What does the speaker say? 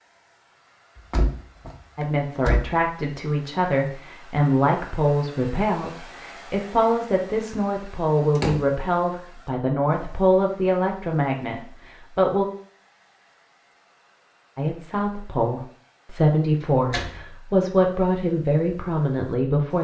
Magnets are attracted to each other and like poles repelled, it follows that this north pole will be repelled by the north pole of the electromagnet, but will by its south pole. 74 was what brought him very prominently before